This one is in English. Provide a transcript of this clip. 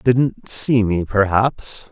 Didn't see me, perhaps?